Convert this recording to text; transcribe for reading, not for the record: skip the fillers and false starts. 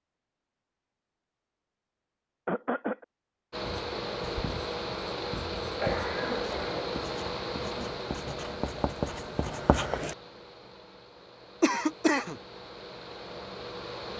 (no speech)